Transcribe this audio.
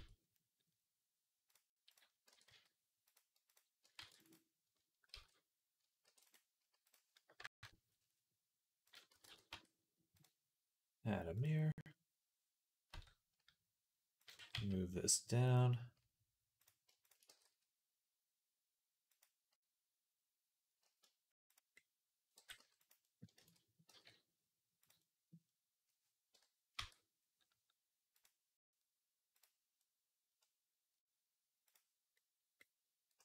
Add a mirror. Move this down.